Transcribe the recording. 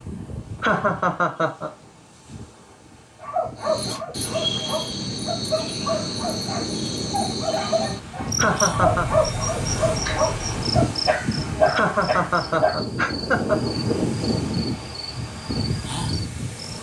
(no speech)